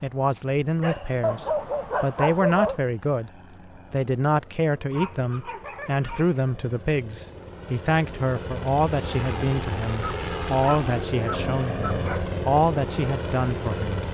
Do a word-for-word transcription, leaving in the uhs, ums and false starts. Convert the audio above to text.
It was laden with pears, but they were not very good. They did not care to eat them, and threw them to the pigs. He thanked her for all that she had been to him, all that she had shown him, all that she had done for him.